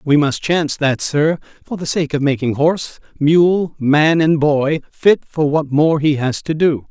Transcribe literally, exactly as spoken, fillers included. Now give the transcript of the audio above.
We must chance that, sir, for the sake of making horse, mule, man, and boy fit for what more he has to do.